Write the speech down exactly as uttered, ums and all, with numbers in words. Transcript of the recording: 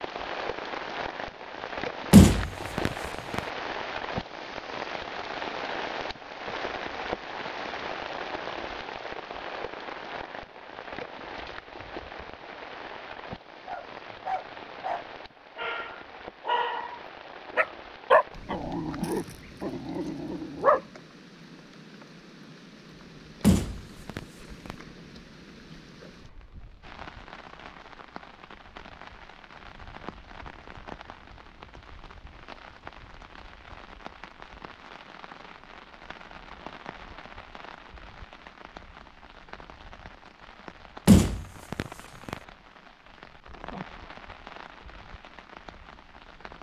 (no speech)